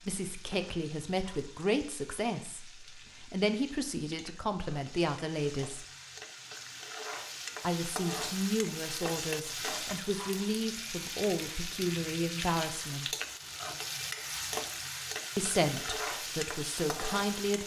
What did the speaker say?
Mrs. Keckley has met with great success. And then he proceeded to compliment the other ladies. I received numerous orders and was relieved from all pecuniary embarrassment. The scent that was so kindly advised